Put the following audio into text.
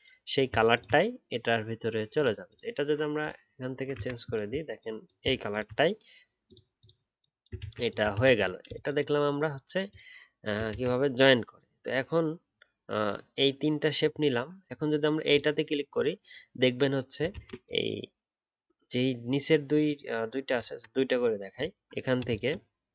সেই কালারটাই এটার ভিতরে চলে যাবে। এটা যদি আমরা এখান থেকে চেঞ্জ করে দিই, দেখেন এই কালারটাই এটা হয়ে গেল। এটা দেখলাম আমরা হচ্ছে কিভাবে জয়েন করে। তো এখন এই তিনটা শেপ নিলাম। এখন যদি আমরা এইটাতে ক্লিক করি, দেখবেন হচ্ছে এই যেই নিচের দুইটা আছে, দুইটা করে দেখাই। এখান থেকে